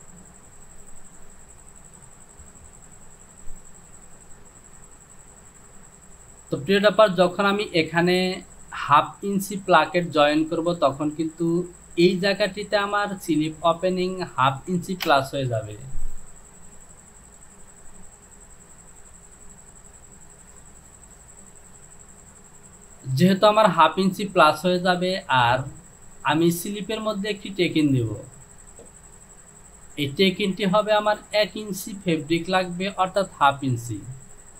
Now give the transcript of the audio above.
তো প্রিয় ব্যাপার, যখন আমি এখানে 1/2 ইঞ্চি প্লাকেট জয়েন করব তখন কিন্তু এই জায়গাটিতে আমার স্লিপ ওপেনিং 1/2 ইঞ্চি প্লাস হয়ে যাবে। যেহেতু আমার 1/2 ইঞ্চি প্লাস হয়ে যাবে, আর আমি স্লিপের মধ্যে একটি টেকিন দেব। এই টেকিনটি হবে আমার 1 ইঞ্চি ফেব্রিক লাগবে, অর্থাৎ 1/2 ইঞ্চি।